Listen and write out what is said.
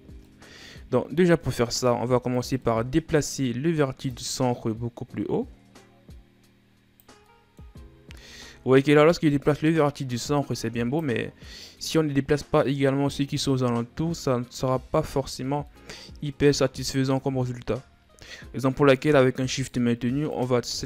Donc déjà pour faire ça, on va commencer par déplacer le vertige du centre beaucoup plus haut. Vous voyez que là, lorsqu'il déplace le vertige du centre, c'est bien beau, mais si on ne déplace pas également ceux qui sont aux alentours, ça ne sera pas forcément hyper satisfaisant comme résultat. Raison pour laquelle avec un shift maintenu, on va